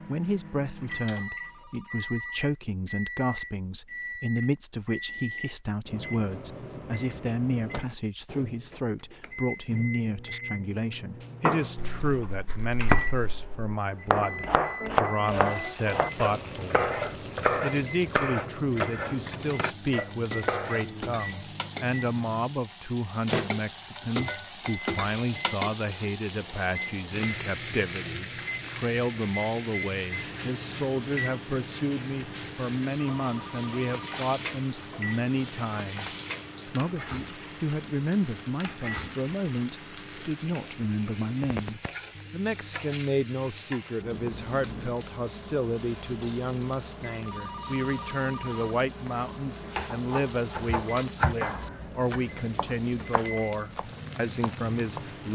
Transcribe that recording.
When his breath returned, it was with chokings and gaspings, in the midst of which he hissed out his words, as if their mere passage through his throat brought him near to strangulation. "It is true that many thirst for my blood," Geronimo said thoughtfully. "It is equally true that you still speak with a straight tongue, and a mob of 200 Mexicans who finally saw the hated Apaches in captivity trailed them all the way. His soldiers have pursued me for many months, and we have fought them many times." Marguerite, who had remembered my face for a moment, did not remember my name. The Mexican made no secret of his heartfelt hostility to the young mustanger. "We return to the White Mountains and live as we once lived, or we continue the war." Rising from his